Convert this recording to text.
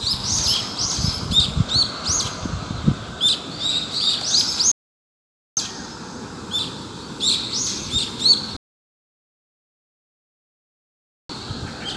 (no speech)